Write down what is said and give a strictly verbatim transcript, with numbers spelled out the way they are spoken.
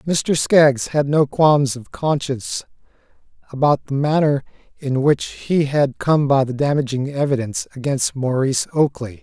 Mister Skaggs had no qualms of conscience about the manner in which he had come by the damaging evidence against Maurice Oakley.